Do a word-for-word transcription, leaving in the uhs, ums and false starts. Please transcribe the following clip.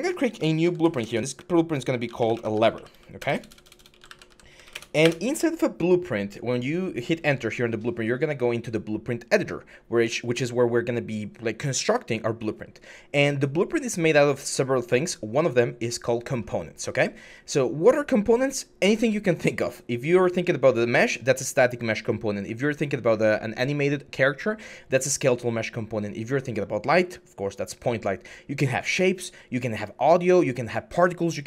I'm going to create a new blueprint here. And this blueprint is going to be called a lever, okay? And inside of a blueprint, when you hit enter here in the blueprint, you're going to go into the blueprint editor, which, which is where we're going to be like constructing our blueprint. And the blueprint is made out of several things. One of them is called components, okay? So what are components? Anything you can think of. If you're thinking about the mesh, that's a static mesh component. If you're thinking about a, an animated character, that's a skeletal mesh component. If you're thinking about light, of course, that's point light. You can have shapes, you can have audio, you can have particles, you